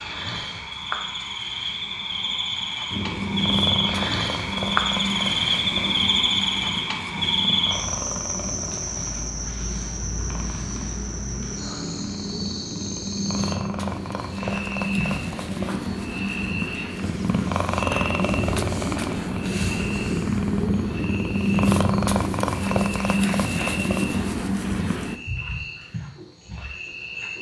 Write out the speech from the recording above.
(no speech)